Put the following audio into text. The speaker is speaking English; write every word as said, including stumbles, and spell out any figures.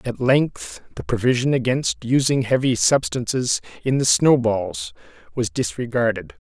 At length, the provision against using heavy substances in the snowballs was disregarded.